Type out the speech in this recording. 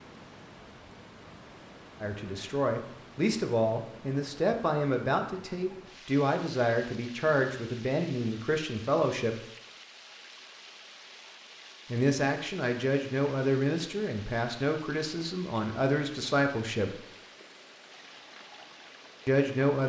Desire to destroy. Least of all, in the step I am about to take, do I desire to be charged with abandoning the Christian fellowship. In this action I judge no other minister and pass no criticism on others' discipleship. Judge no other